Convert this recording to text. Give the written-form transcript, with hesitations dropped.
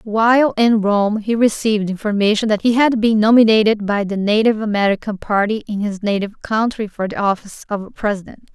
While in Rome, he received information that he had been nominated by the Native American Party in his native country for the office of president.